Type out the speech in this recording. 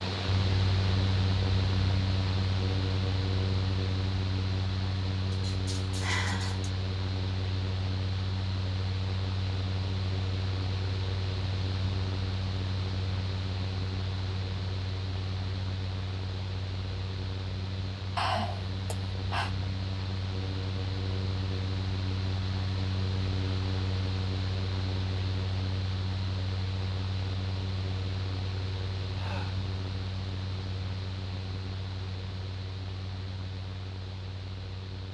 (no speech)